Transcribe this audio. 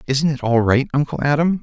Isn't it all right, Uncle Adam?